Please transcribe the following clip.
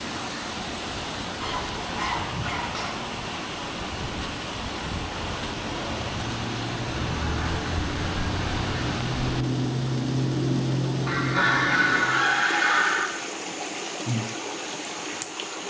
(no speech)